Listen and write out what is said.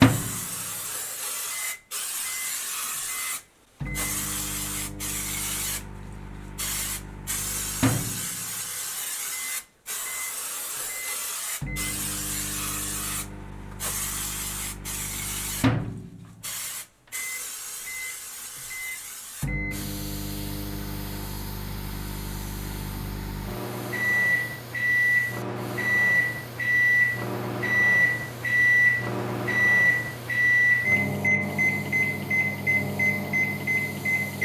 (no speech)